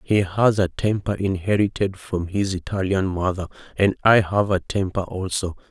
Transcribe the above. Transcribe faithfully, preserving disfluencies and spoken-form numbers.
He has a temper inherited from his Italian mother, and I have a temper also.